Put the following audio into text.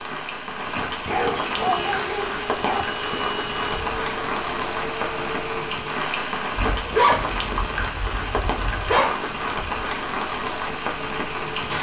(no speech)